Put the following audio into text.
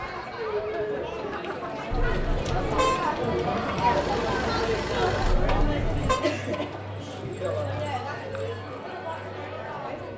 (no speech)